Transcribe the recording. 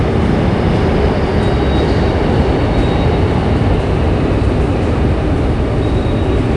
(no speech)